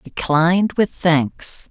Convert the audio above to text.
declined with thanks.